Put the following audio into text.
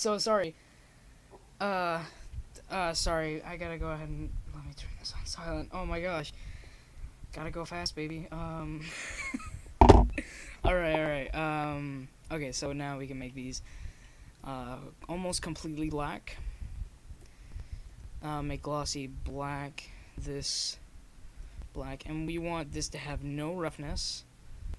So sorry. Sorry, I gotta go ahead and let me turn this on silent. Oh my gosh. Gotta go fast, baby. Alright. Okay, so now we can make these almost completely black. Make glossy black, this black, and we want this to have no roughness.